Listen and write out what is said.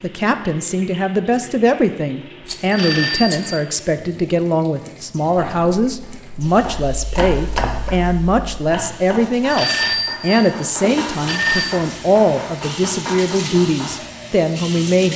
The captains seem to have the best of everything, and the lieutenants are expected to get along with smaller houses, much less pay, and much less everything else, and at the same time perform all of the disagreeable duties. Then, when we may